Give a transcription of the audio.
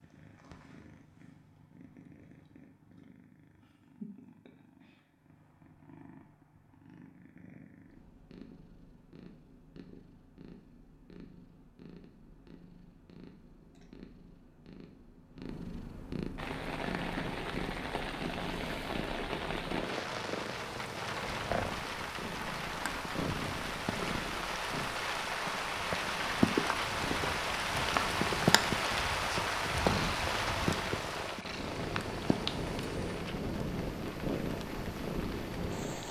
(no speech)